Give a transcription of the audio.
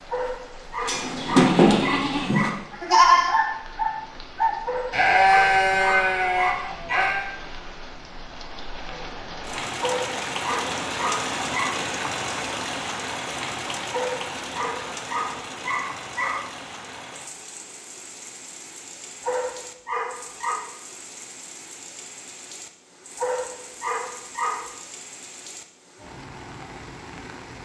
(no speech)